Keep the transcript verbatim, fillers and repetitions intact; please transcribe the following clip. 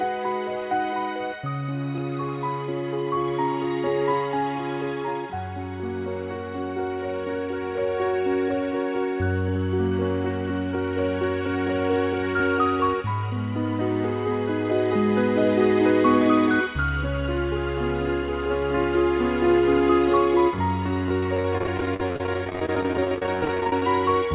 (no speech)